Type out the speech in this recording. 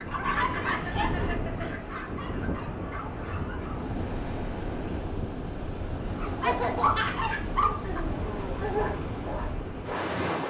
Aduh.